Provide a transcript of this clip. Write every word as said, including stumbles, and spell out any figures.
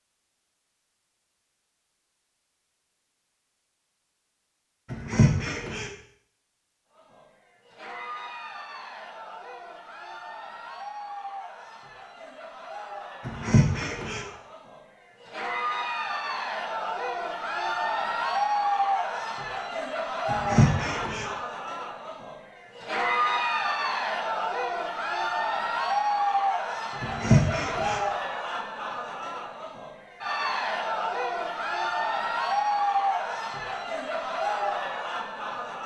(no speech)